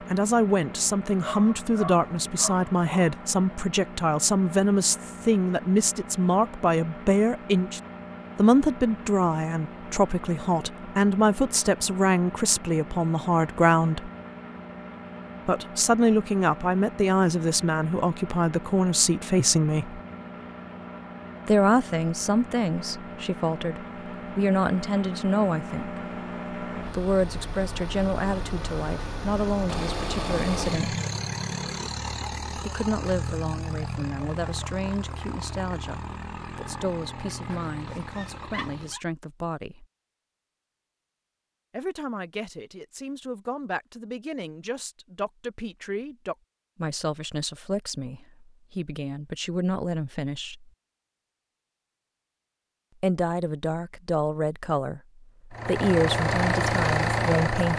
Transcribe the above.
and as I went, something hummed through the darkness beside my head, some projectile, some venomous thing that missed its mark by a bare inch. The month had been dry and tropically hot, and my footsteps rang crisply upon the hard ground. But suddenly looking up, I met the eyes of this man who occupied the corner seat facing me. "There are things, some things," she faltered. "We are not intended to know, I think." The words expressed her general attitude to life, not alone to this particular incident. He could not live for long away from them without a strange, acute nostalgia that stole his peace of mind and consequently his strength of body. "Every time I get it, it seems to have gone back to the beginning, just Dr. Petrie, "My selfishness afflicts me," he began, but she would not let him finish, and dyed of a dark, dull red color, the ears from time to time growing